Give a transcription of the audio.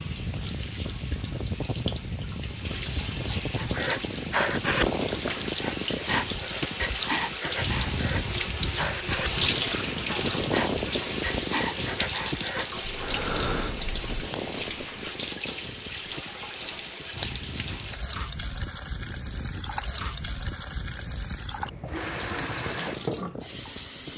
(no speech)